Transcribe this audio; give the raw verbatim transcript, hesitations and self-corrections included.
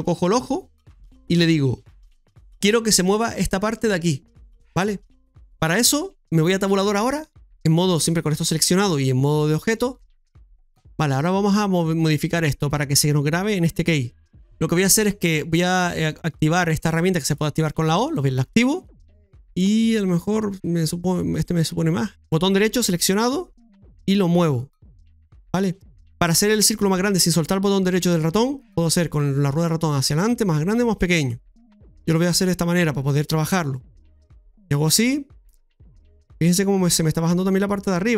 cojo el ojo y le digo, quiero que se mueva esta parte de aquí, ¿vale? Para eso me voy a tabulador ahora, en modo siempre con esto seleccionado y en modo de objeto. Vale, ahora vamos a modificar esto para que se nos grabe en este key. Lo que voy a hacer es que voy a activar esta herramienta que se puede activar con la O, lo veis, la activo. Y a lo mejor me supone, este me supone más. Botón derecho seleccionado y lo muevo, ¿vale? Para hacer el círculo más grande sin soltar el botón derecho del ratón, puedo hacer con la rueda de ratón hacia adelante, más grande o más pequeño. Yo lo voy a hacer de esta manera para poder trabajarlo. Y hago así. Fíjense cómo se me está bajando también la parte de arriba.